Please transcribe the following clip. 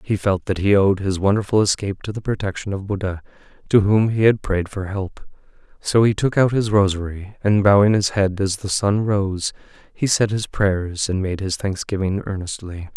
He felt that he owed his wonderful escape to the protection of Buddha, to whom he had prayed for help. So he took out his rosary, and bowing his head as the sun rose, he said his prayers and made his thanksgiving earnestly.